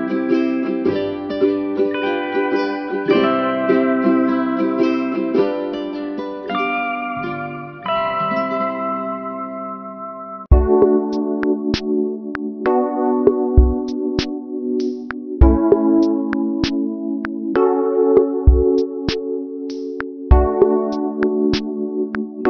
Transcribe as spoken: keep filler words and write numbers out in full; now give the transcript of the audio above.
(no speech)